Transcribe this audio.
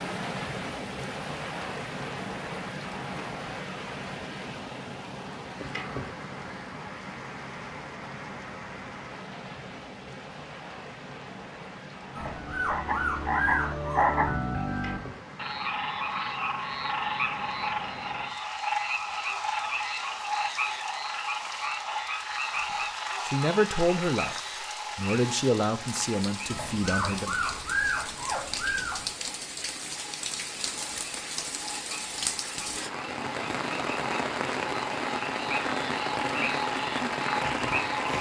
She never told her love, nor did she allow concealment to feed on her delight.